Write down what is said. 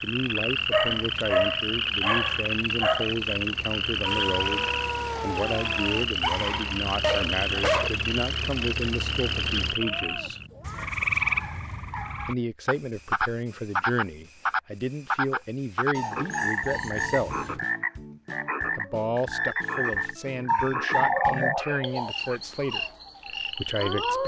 The new life upon which I entered, the new friends and foes I encountered on the road, and what I did and what I did not are matters that do not come within the scope of these pages. In the excitement of preparing for the journey, I didn't feel any very deep regret myself. A ball stuck full of sand birdshot came tearing into Fort Slater, which I have experienced